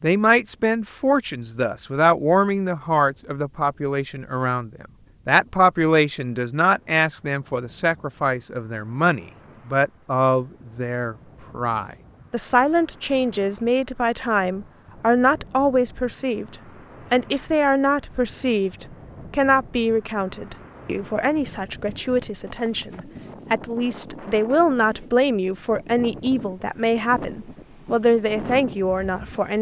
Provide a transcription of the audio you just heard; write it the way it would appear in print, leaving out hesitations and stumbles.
They might spend fortunes thus without warming the hearts of the population around them. That population does not ask them for the sacrifice of their money, but of their pride. The silent changes made by time are not always perceived, and if they are not perceived, cannot be recounted. For any such gratuitous attention, at least they will not blame you for any evil that may happen, whether they thank you or not for any